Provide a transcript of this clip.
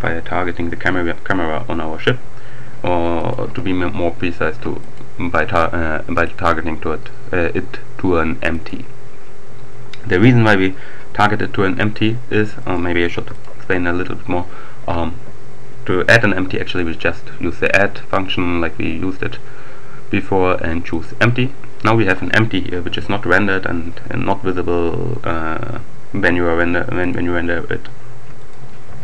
by targeting the camera on our ship, or to be more precise, by targeting it to an empty. The reason why we target it to an empty is, maybe I should explain a little bit more. To add an empty, actually we just use the add function like we used it before and choose empty. Now we have an empty here which is not rendered and not visible when you render it.